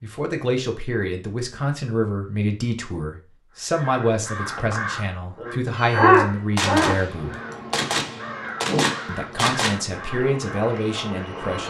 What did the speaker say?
Before the glacial period, the Wisconsin River made a detour, some mile west of its present channel, through the high hills in the region of Baraboo. That continents have periods of elevation and depression.